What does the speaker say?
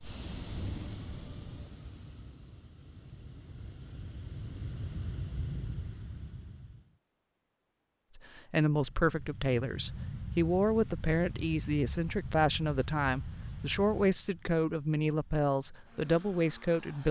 and the most perfect of tailors. He wore with apparent ease the eccentric fashion of the time, the short-waisted coat of many lapels, the double waistcoat and